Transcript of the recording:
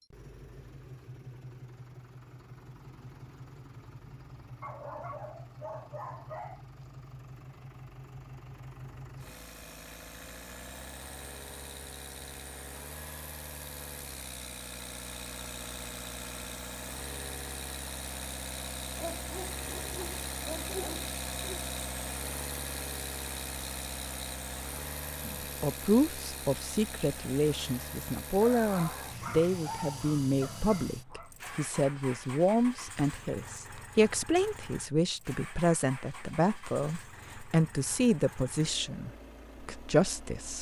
or proofs of secret relations with Napoleon, they would have been made public, he said with warmth and haste. He explained his wish to be present at the battle and to see the position, justice.